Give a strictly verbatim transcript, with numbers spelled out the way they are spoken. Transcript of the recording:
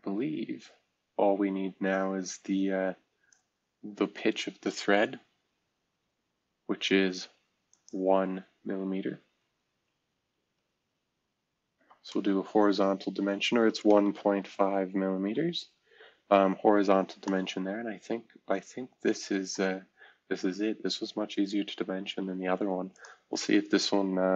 believe all we need now is the uh, the pitch of the thread, which is one millimeter. So we'll do a horizontal dimension, or it's one point five millimeters. Um, horizontal dimension there, and I think I think this is uh, this is it. This was much easier to dimension than the other one. We'll see if this one. Uh,